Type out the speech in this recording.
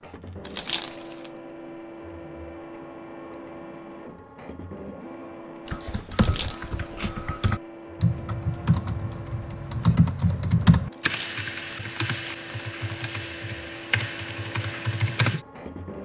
(no speech)